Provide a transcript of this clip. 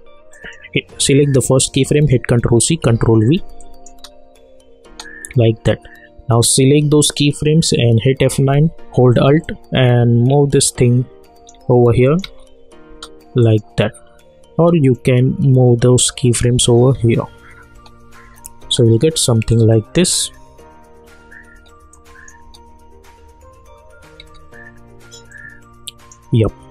Select the first keyframe, hit Ctrl C, Ctrl V, like that. Now select those keyframes and hit F9, hold Alt and move this thing over here like that, or you can move those keyframes over here. So you'll get something like this. Yep.